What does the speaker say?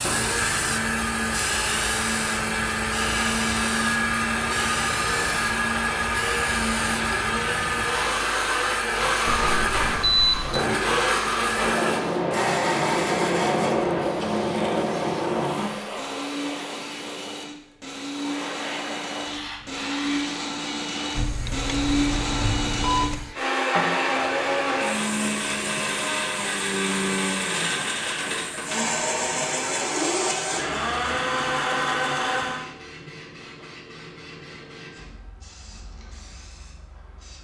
(no speech)